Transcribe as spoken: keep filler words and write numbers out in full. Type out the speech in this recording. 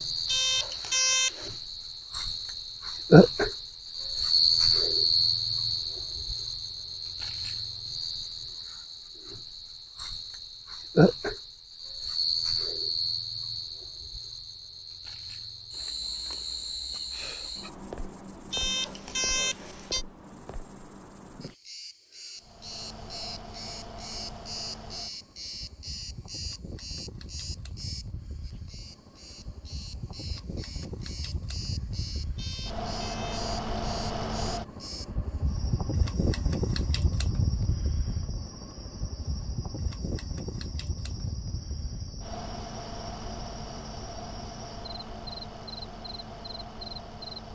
Uh. Uh.